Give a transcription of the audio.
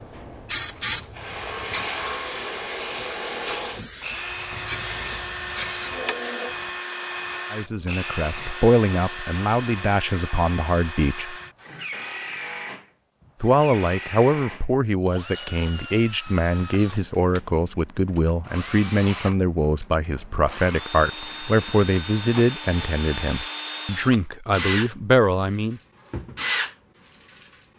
Rises in a crest, boiling up, and loudly dashes upon the hard beach. To all alike, however poor he was that came, the aged man gave his oracles with goodwill, and freed many from their woes by his prophetic art, wherefore they visited and tended him. Drink, I believe. Barrel, I mean.